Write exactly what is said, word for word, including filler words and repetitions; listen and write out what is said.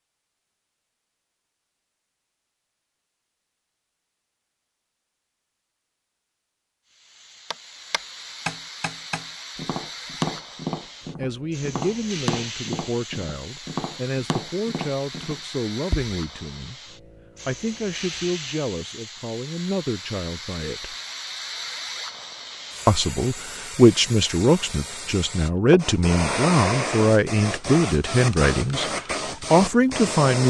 As we had given the name to the poor child, and as the poor child took so lovingly to me, I think I should feel jealous of calling another child by it. Possible, which Mister Rokesmith just now read to me out loud, for I ain't good at handwritings, offering to find me